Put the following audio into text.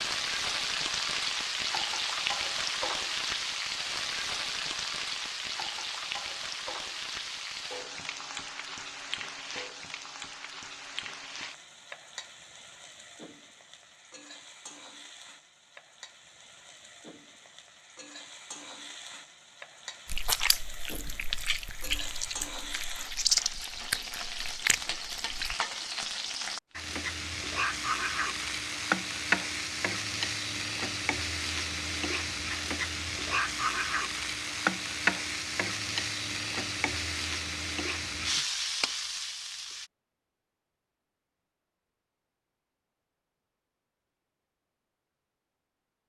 (no speech)